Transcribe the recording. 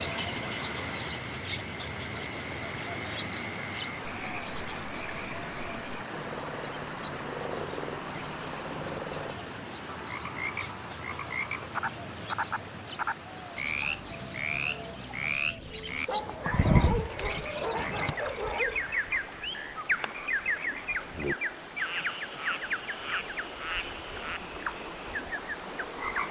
(no speech)